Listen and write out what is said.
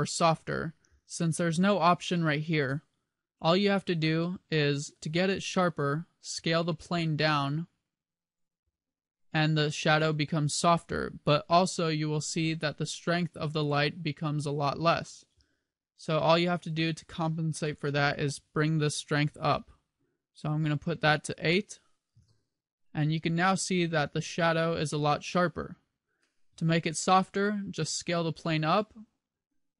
or softer. Since there's no option right here, all you have to do is, to get it sharper, scale the plane down and the shadow becomes softer, but also you will see that the strength of the light becomes a lot less. So all you have to do to compensate for that is bring the strength up. So I'm going to put that to 8, and you can now see that the shadow is a lot sharper. To make it softer, just scale the plane up